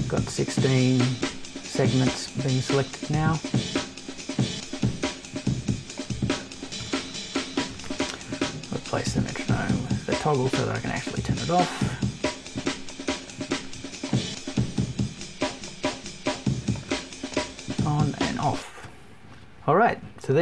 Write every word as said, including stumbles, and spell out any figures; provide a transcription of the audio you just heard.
Got sixteen segments being selected now. Replace the metronome with the toggle so that I can actually turn it off. On and off. All right, so there